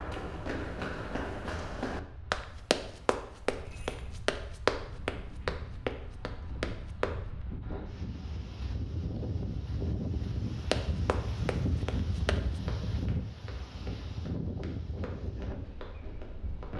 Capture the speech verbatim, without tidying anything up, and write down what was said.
(no speech)